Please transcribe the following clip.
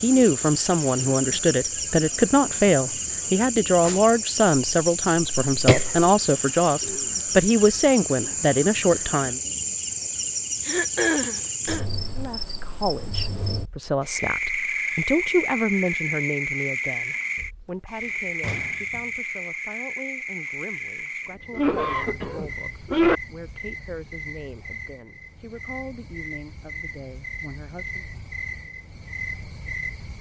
He knew from someone who understood it that it could not fail. He had to draw large sums several times for himself and also for Jost, but he was sanguine that in a short time... Left college, Priscilla snapped. And don't you ever mention her name to me again. When Patty came in, she found Priscilla silently and grimly scratching a button of the roll book, where Kate Ferris's name had been. She recalled the evening of the day when her husband...